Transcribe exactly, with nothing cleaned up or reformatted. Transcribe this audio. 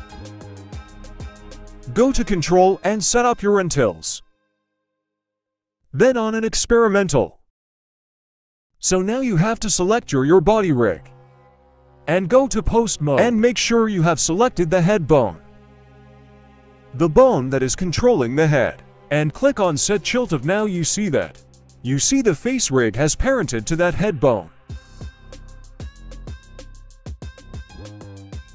Go to Control and set up your untils. Then on an experimental. So now you have to select your, your body rig. And go to Post Mode and make sure you have selected the head bone. The bone that is controlling the head. And click on Set Tilt of. Now you see that. You see the face rig has parented to that head bone.